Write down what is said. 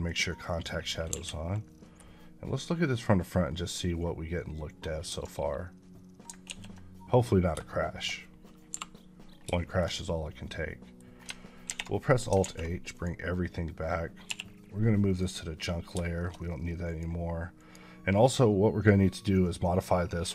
Make sure contact shadow's on. And let's look at this from the front and just see what we get looked at so far. Hopefully not a crash. One crash is all I can take. We'll press Alt-H, bring everything back. We're going to move this to the junk layer. We don't need that anymore. And also what we're going to need to do is modify this